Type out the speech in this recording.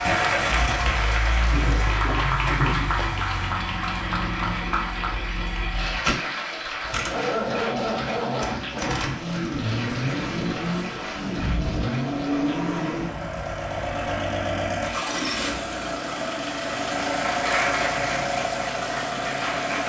(no speech)